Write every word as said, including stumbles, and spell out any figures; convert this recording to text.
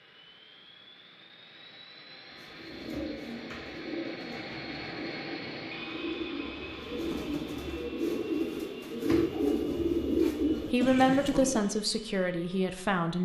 He remembered the sense of security he had found in